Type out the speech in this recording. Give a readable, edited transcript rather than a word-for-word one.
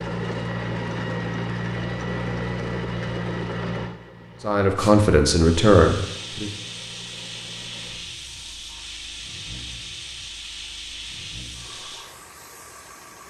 Sign of confidence in return.